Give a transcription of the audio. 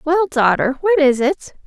Well, daughter, what is it?